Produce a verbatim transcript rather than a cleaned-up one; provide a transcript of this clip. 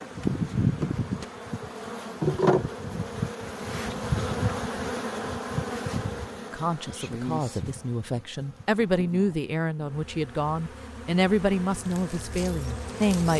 Conscious of the cause of this new affection, everybody knew the errand on which he had gone, and everybody must know of his failure. Thing might